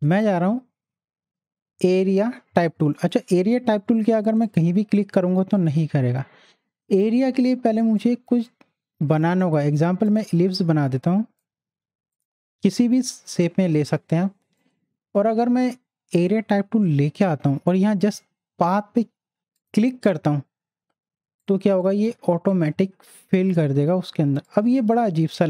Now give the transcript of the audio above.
मैं जा रहा हूँ एरिया टाइप टूल। अच्छा, एरिया टाइप टूल के अगर मैं कहीं भी क्लिक करूँगा तो नहीं करेगा। एरिया के लिए पहले मुझे कुछ बनाना होगा। एग्जाम्पल मैं इलिप्स बना देता हूँ, किसी भी शेप में ले सकते हैं। और अगर मैं एरिया टाइप टूल लेके आता हूँ और यहाँ जस्ट पाथ पे क्लिक करता हूँ तो क्या होगा, ये ऑटोमेटिक फिल कर देगा उसके अंदर। अब ये बड़ा अजीब सा